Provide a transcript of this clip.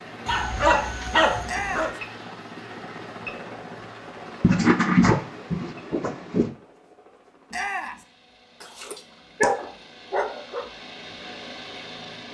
(no speech)